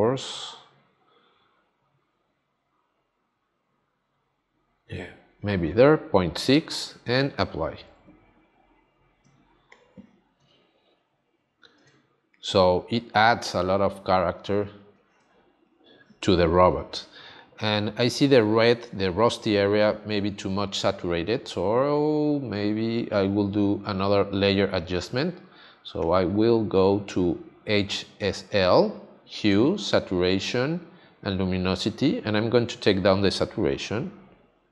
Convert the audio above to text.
course. Yeah, maybe there, 0.6, and apply. So it adds a lot of character to the robot. And I see the red, the rusty area, maybe too much saturated, so maybe I will do another layer adjustment. So I will go to HSL, hue, saturation, and luminosity, and I'm going to take down the saturation.